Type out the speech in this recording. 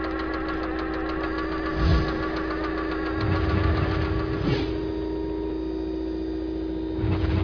(no speech)